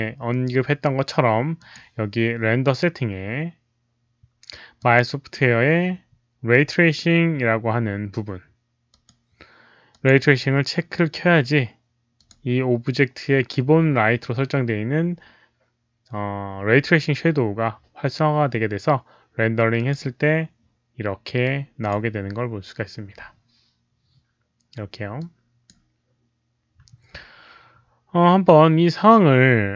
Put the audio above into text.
언급했던 것처럼 여기 렌더 세팅에 마이 소프트웨어의 레이트레이싱이라고 하는 부분, 레이트레이싱을 체크를 켜야지 이 오브젝트의 기본 라이트로 설정되어 있는 레이트레이싱 섀도우가 활성화가 되게 돼서 렌더링 했을 때 이렇게 나오게 되는 걸 볼 수가 있습니다. 이렇게요. 한번 이 상황을